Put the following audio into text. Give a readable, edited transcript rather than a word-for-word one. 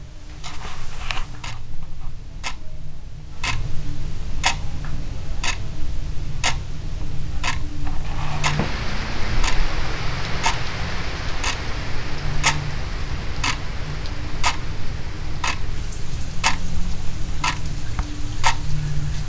(no speech)